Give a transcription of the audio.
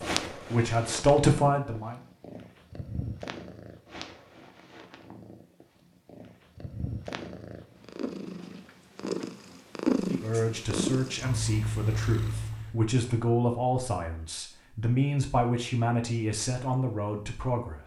which had stultified the mind. The urge to search and seek for the truth, which is the goal of all science, the means by which humanity is set on the road to progress.